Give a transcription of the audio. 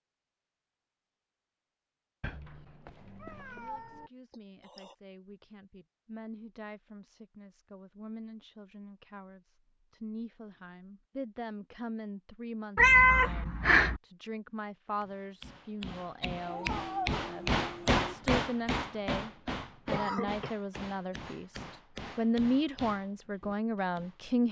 You'll excuse me if I say we can't be. Men who die from sickness go with women and children and cowards to Niflheim. Bid them come in 3 months' time to drink my father's funeral ale. Still the next day, and at night there was another feast. When the mead horns were going around, King